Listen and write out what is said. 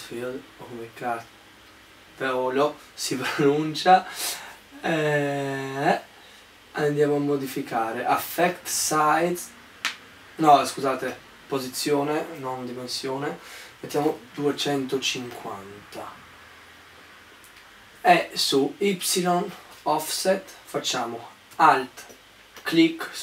o come cavolo si pronuncia. Andiamo a modificare affect size, no scusate, posizione, non dimensione, mettiamo 250 e su Y offset facciamo alt click